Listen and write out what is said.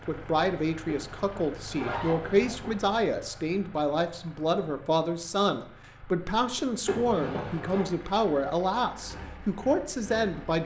with bride of Atreus' cuckold seed, nor praised Medea, stained by life's blood of her father's son. But passion sworn, who comes to power, alas! Who courts his end by